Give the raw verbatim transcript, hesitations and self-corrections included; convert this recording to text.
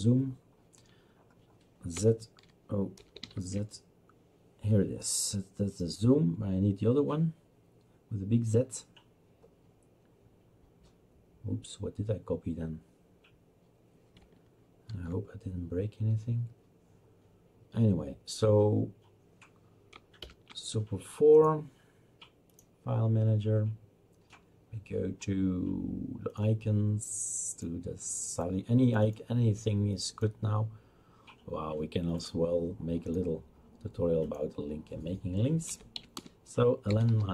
zoom, Z O Z, here it is, that's the zoom. I need the other one with a big Z. Oops, what did I copy then? I hope I didn't break anything. Anyway, so Superform, File Manager, we go to the icons, to the sally, any icon, anything is good now. Wow, we can as well make a little tutorial about the link and making links. So L N